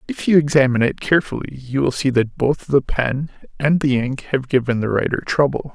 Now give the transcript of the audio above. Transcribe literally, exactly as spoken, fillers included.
If you examine it carefully, you will see that both the pen and the ink have given the writer trouble.